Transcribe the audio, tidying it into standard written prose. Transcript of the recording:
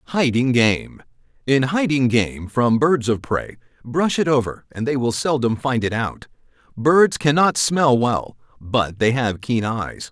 Hiding game. In hiding game from birds of prey, brush it over and they will seldom find it out. Birds cannot smell well, but they have keen eyes.